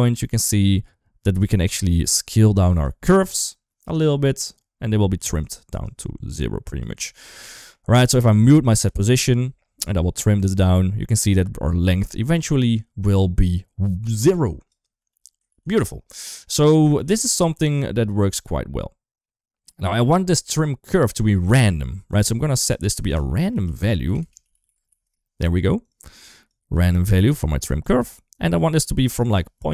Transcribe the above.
You can see that we can actually scale down our curves a little bit and they will be trimmed down to 0 pretty much. All right, so if I mute my set position and I will trim this down, you can see that our length eventually will be 0. Beautiful. So this is something that works quite well. Now I want this trim curve to be random, right? So I'm going to set this to be a random value. There we go. Random value for my trim curve. And I want this to be from like